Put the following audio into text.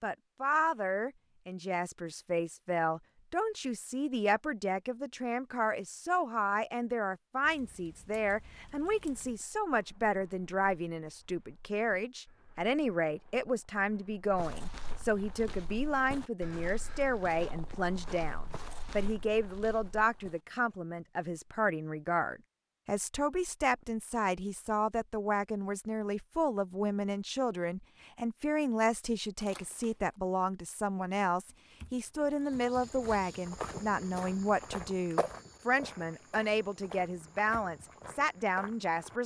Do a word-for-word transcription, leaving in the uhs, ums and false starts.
But, Father, and Jasper's face fell, don't you see the upper deck of the tram car is so high and there are fine seats there, and we can see so much better than driving in a stupid carriage? At any rate, it was time to be going, so he took a beeline for the nearest stairway and plunged down. But he gave the little doctor the compliment of his parting regard. As Toby stepped inside, he saw that the wagon was nearly full of women and children, and fearing lest he should take a seat that belonged to someone else, he stood in the middle of the wagon, not knowing what to do. Frenchman, unable to get his balance, sat down in Jasper's